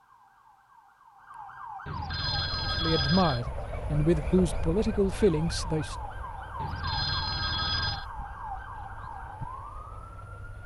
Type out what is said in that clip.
Admired, and with whose political feelings they